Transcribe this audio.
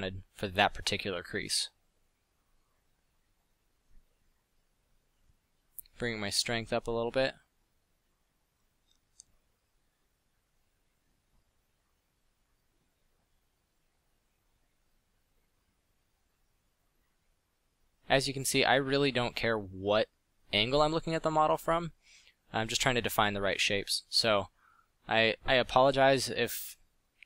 for that particular crease. Bring my strength up a little bit. As you can see, I really don't care what angle I'm looking at the model from. I'm just trying to define the right shapes. So I apologize if